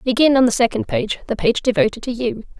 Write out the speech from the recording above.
Begin on the second page, the page devoted to you.